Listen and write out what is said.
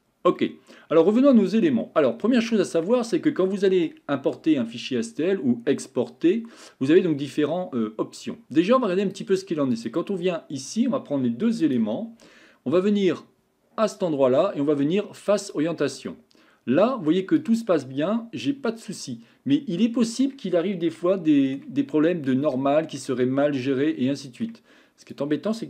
Ok, alors revenons à nos éléments. Alors, première chose à savoir, c'est que quand vous allez importer un fichier STL ou exporter, vous avez donc différentes options. Déjà, on va regarder un petit peu ce qu'il en est. C'est quand on vient ici, on va prendre les deux éléments, on va venir à cet endroit-là et on va venir face orientation. Là, vous voyez que tout se passe bien, j'ai pas de souci. Mais il est possible qu'il arrive des fois des problèmes de normal qui seraient mal gérés et ainsi de suite. Ce qui est embêtant, c'est